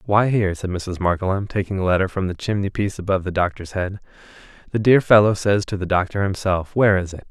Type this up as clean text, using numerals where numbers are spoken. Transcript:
"Why here?" said Mrs. Markleham, taking the letter from the chimney-piece above the doctor's head. "The dear fellow says to the doctor himself. Where is it?"